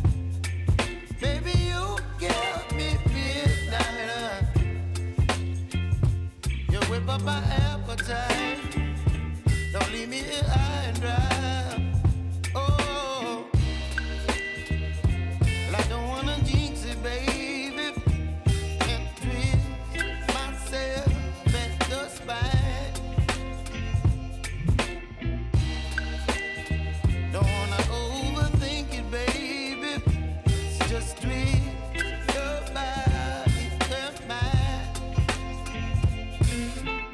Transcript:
Baby, you give me midnight. You whip up my appetite. Don't leave me here high and dry. Oh, well, I don't wanna jinx it, baby, and twist myself at the spine. Don't wanna overthink it, baby. It's just twist your body and mine.